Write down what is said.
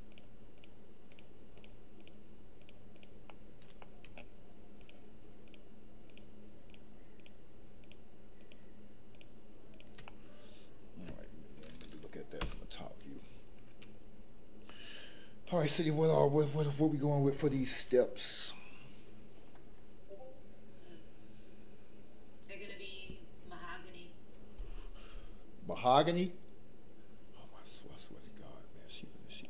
All right, so what we going with for these steps? They're gonna be mahogany. Mahogany? Oh, I swear to God, man, she